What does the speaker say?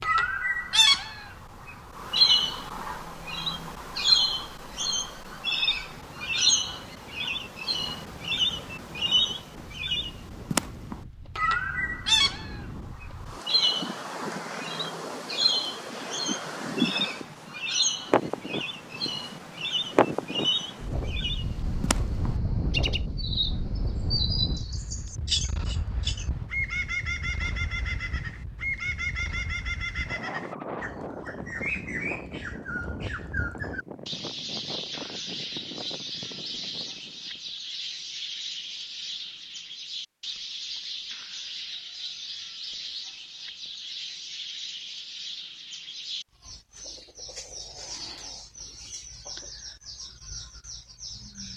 (no speech)